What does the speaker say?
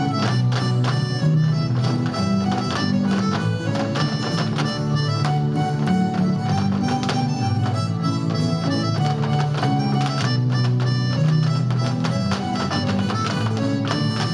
(no speech)